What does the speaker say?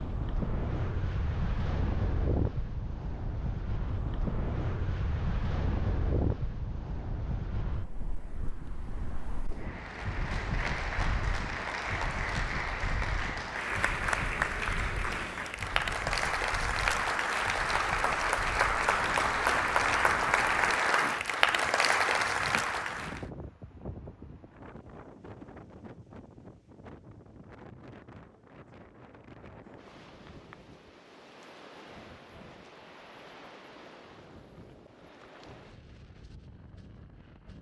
(no speech)